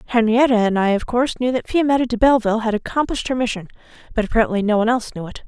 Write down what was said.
Henrietta and I, of course, knew that Fiammetta de Belleville had accomplished her mission, but apparently no one else knew it.